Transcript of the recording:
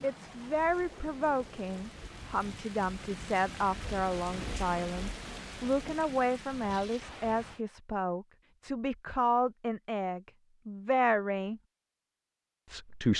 It's very provoking, Humpty Dumpty said after a long silence, looking away from Alice as he spoke, to be called an egg. Very. To